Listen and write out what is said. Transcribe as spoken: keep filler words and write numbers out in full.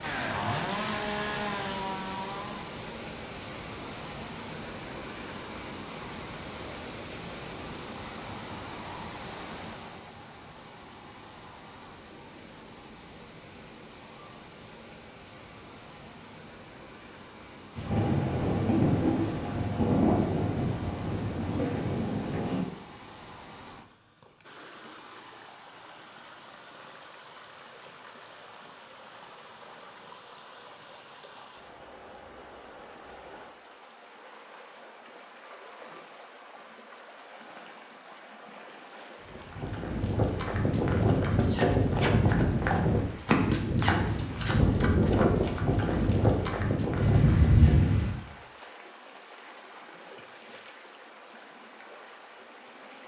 (no speech)